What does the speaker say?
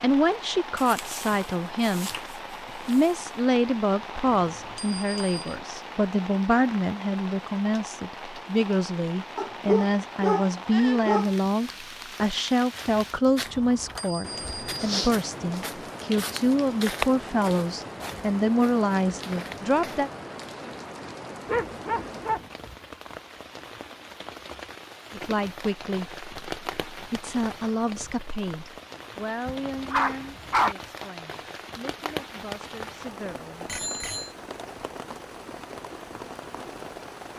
and when she caught sight of him, Miss Ladybug paused in her labors. But the bombardment had recommenced vigorously, and as I was being led along, a shell fell close to my score, and bursting, killed 2 of the poor fellows, and demoralized me. Drop that! Replied quickly. It's a love escapade. Well, young man, he exclaimed, looking at Buster severely.